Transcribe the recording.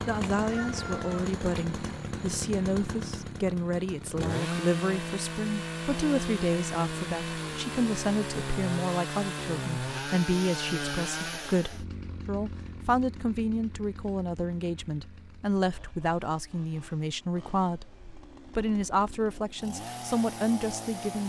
The azaleas were already budding, the ceanothus getting ready its lilac livery for spring. For 2 or 3 days after that, she condescended to appear more like other children, and be, as she expressed it, good. Girl found it convenient to recall another engagement, and left without asking the information required. But in his after-reflections, somewhat unjustly giving